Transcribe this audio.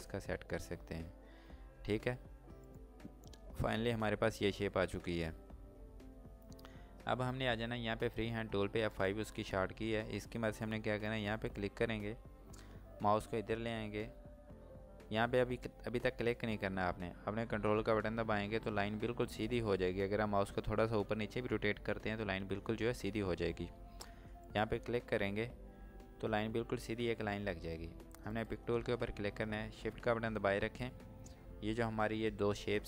इसका सेट कर सकते हैं। ठीक है, फाइनली हमारे पास ये शेप आ चुकी है। अब हमने आ जाना यहाँ पे फ्री हैंड टूल पे F5 उसकी शॉर्ट की है, इसकी मदद से हमने क्या करना है, यहाँ पे क्लिक करेंगे, माउस को इधर ले आएंगे। यहाँ पे अभी तक क्लिक नहीं करना आपने कंट्रोल का बटन दबाएंगे तो लाइन बिल्कुल सीधी हो जाएगी। अगर आप माउस को थोड़ा सा ऊपर नीचे भी रोटेट करते हैं तो लाइन बिल्कुल जो है सीधी हो जाएगी। यहाँ पे क्लिक करेंगे तो लाइन बिल्कुल सीधी एक लाइन लग जाएगी। हमने पिक टूल के ऊपर क्लिक करना है, शिफ्ट का बटन दबाए रखें। ये जो हमारी ये दो शेप्स